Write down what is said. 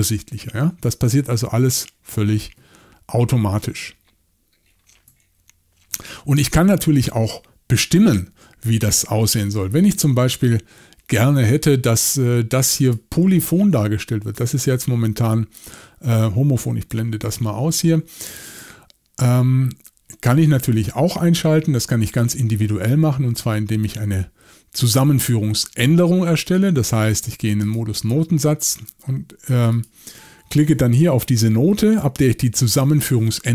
übersichtlicher. Ja? Das passiert also alles völlig automatisch. Und ich kann natürlich auch bestimmen, wie das aussehen soll. Wenn ich zum Beispiel gerne hätte, dass das hier polyphon dargestellt wird, das ist jetzt momentan homophon, ich blende das mal aus hier, kann ich natürlich auch einschalten. Das kann ich ganz individuell machen, und zwar indem ich eine Zusammenführungsänderung erstelle. Das heißt, ich gehe in den Modus Notensatz und klicke dann hier auf diese Note, ab der ich die Zusammenführungsänderung